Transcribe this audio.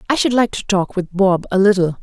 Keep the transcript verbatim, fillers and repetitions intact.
I should like to talk with Bob a little.